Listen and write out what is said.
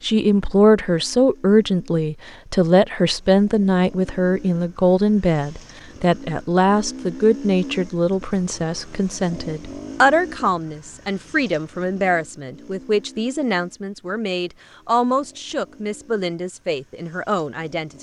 She implored her so urgently to let her spend the night with her in the golden bed that at last the good-natured little princess consented. Utter calmness and freedom from embarrassment with which these announcements were made almost shook Miss Belinda's faith in her own identity.